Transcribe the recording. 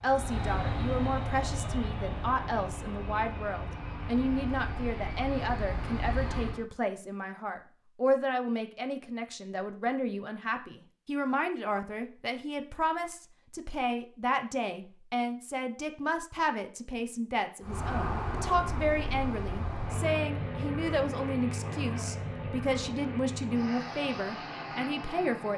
Elsie, daughter, you are more precious to me than aught else in the wide world, and you need not fear that any other can ever take your place in my heart, or that I will make any connection that would render you unhappy." He reminded Arthur that he had promised to pay that day, and said Dick must have it to pay some debts of his own. He talked very angrily, saying he knew that was only an excuse because she didn't wish to do him a favor, and he'd pay her for it